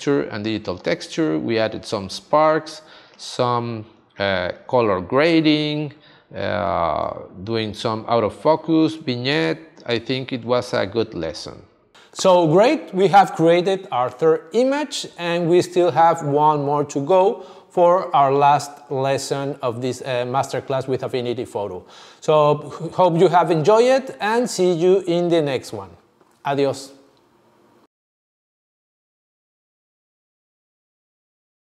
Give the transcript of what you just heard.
and digital texture. We added some sparks, some color grading, doing some out of focus vignette. I think it was a good lesson. So great, we have created our third image and we still have one more to go for our last lesson of this masterclass with Affinity Photo. So hope you have enjoyed it and see you in the next one. Adios.